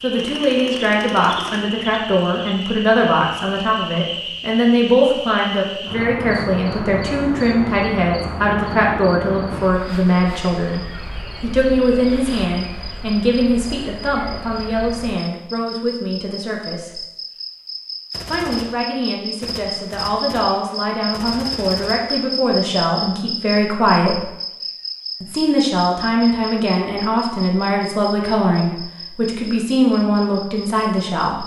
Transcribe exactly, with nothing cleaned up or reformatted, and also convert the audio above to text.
So the two ladies dragged a box under the trap door and put another box on the top of it, and then they both climbed up very carefully and put their two trim, tidy heads out of the trap door to look for the mad children. He took me within his hand, and giving his feet a thump upon the yellow sand, rose with me to the surface. Finally, Raggedy Andy suggested that all the dolls lie down upon the floor directly before the shell and keep very quiet. I'd seen the shell time and time again and often admired its lovely coloring, which could be seen when one looked inside the shell.